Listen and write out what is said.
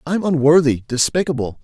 I'm unworthy, despicable.